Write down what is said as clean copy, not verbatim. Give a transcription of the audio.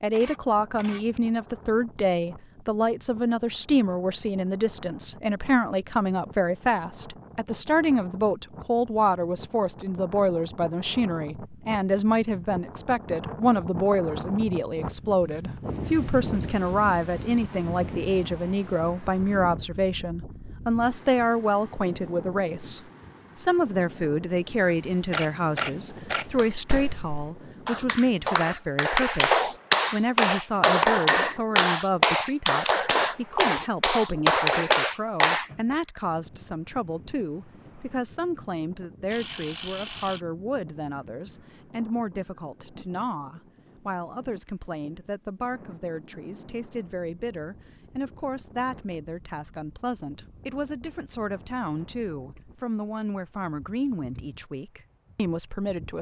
At 8 o'clock on the evening of the third day, the lights of another steamer were seen in the distance, and apparently coming up very fast. At the starting of the boat, cold water was forced into the boilers by the machinery, and, as might have been expected, one of the boilers immediately exploded. Few persons can arrive at anything like the age of a Negro by mere observation, unless they are well acquainted with the race. Some of their food they carried into their houses through a straight hall, which was made for that very purpose. Whenever he saw a bird soaring above the treetops, he couldn't help hoping it was a crow, and that caused some trouble too, because some claimed that their trees were of harder wood than others, and more difficult to gnaw, while others complained that the bark of their trees tasted very bitter, and of course that made their task unpleasant. It was a different sort of town too, from the one where Farmer Green went each week. He was permitted to